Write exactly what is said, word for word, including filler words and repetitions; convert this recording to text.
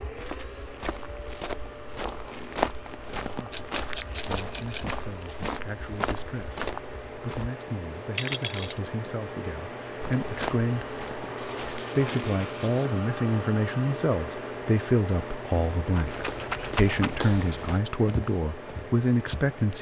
Finished his sellers with actual distress, but the next moment the head of the house was himself again, and exclaimed, they supplied all the missing information themselves. They filled up all the blanks. The patient turned his eyes toward the door with an expectancy